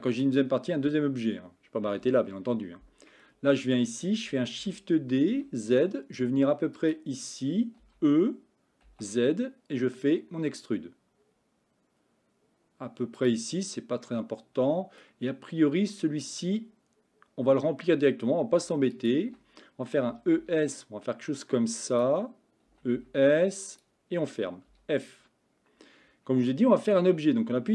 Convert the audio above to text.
Quand je dis une deuxième partie, un deuxième objet. Hein. Je ne vais pas m'arrêter là, bien entendu. Hein. Là, je viens ici, je fais un Shift D, Z, je vais venir à peu près ici, E, Z, et je fais mon extrude. À peu près ici, c'est pas très important. Et a priori, celui-ci, on va le remplir directement, on ne va pas s'embêter. On va faire un ES, on va faire quelque chose comme ça, ES, et on ferme, F. Comme je vous ai dit, on va faire un objet, donc on appuie